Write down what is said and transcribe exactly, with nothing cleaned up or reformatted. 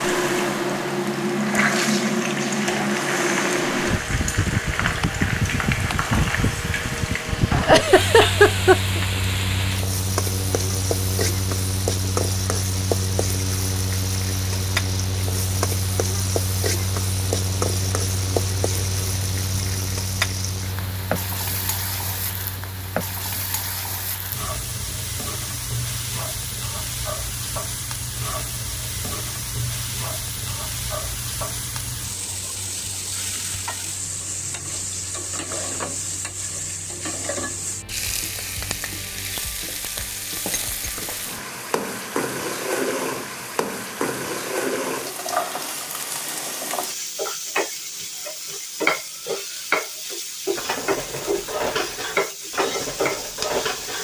(no speech)